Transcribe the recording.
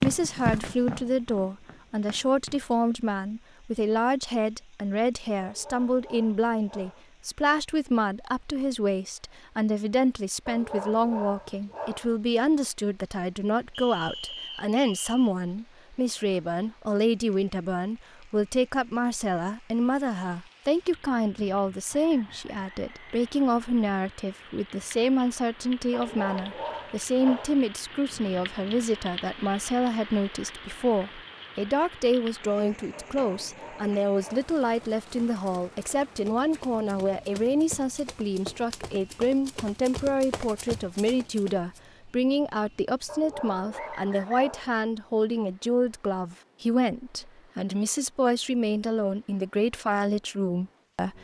Mrs. Hurd flew to the door, and a short, deformed man, with a large head and red hair, stumbled in blindly, splashed with mud up to his waist, and evidently spent with long walking. "It will be understood that I do not go out, and then someone, Miss Raeburn or Lady Winterbourne, will take up Marcella and mother her." "Thank you kindly all the same," she added, breaking off her narrative with the same uncertainty of manner, the same timid scrutiny of her visitor that Marcella had noticed before. A dark day was drawing to its close, and there was little light left in the hall, except in one corner where a rainy sunset gleam struck a grim contemporary portrait of Mary Tudor, bringing out the obstinate mouth and the white hand holding a jewelled glove. He went, and Mrs. Boyce remained alone in the great firelit room.